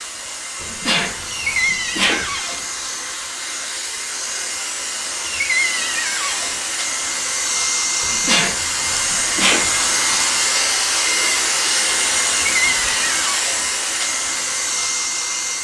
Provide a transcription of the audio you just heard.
(no speech)